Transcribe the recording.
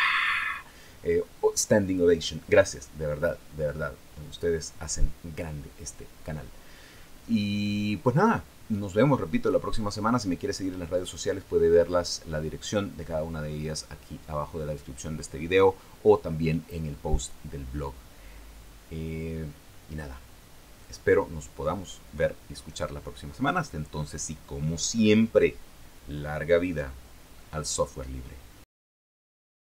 Standing ovation. Gracias, de verdad, de verdad. Ustedes hacen grande este canal. Y pues nada, nos vemos, repito, la próxima semana. Si me quiere seguir en las redes sociales, puede verlas, la dirección de cada una de ellas aquí abajo de la descripción de este video o también en el post del blog. Y nada, espero nos podamos ver y escuchar la próxima semana. Hasta entonces, y como siempre, larga vida al software libre.